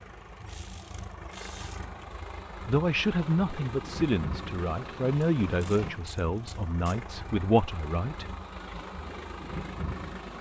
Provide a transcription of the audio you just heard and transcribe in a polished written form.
Though I should have nothing but silence to write, for I know you divert yourselves of nights with what I write.